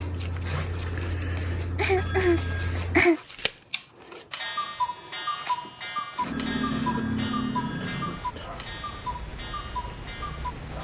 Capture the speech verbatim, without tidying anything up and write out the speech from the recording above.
(no speech)